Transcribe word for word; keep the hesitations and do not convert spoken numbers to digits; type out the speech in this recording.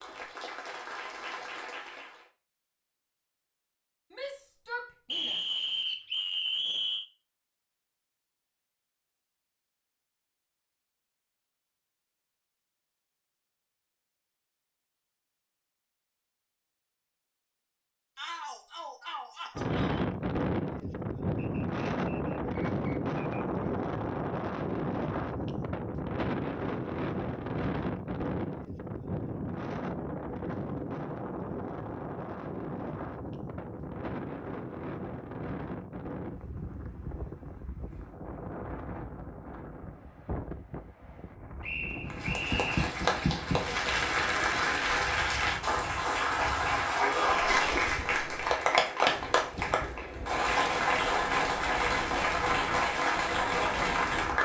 Mister Penis. Ow, ow, ow, ow.